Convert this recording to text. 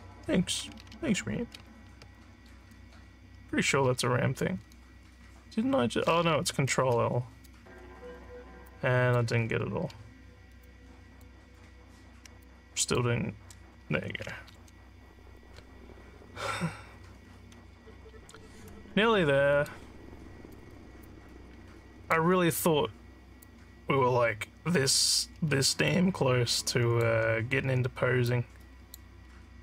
Thanks. Thanks, Reem. Pretty sure that's a RAM thing. Didn't I just... Oh no, it's Control L. And I didn't get it all. Still didn't... There you go. Nearly there. I really thought we were like this damn close to getting into posing.